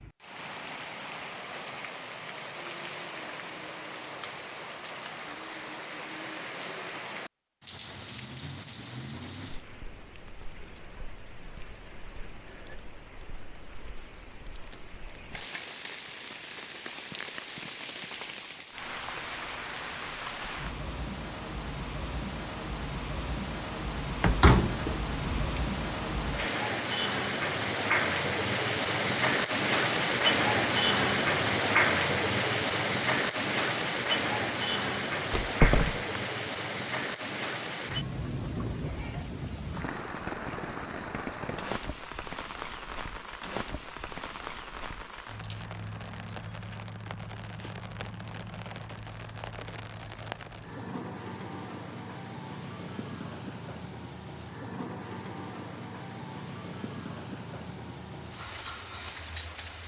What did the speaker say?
(no speech)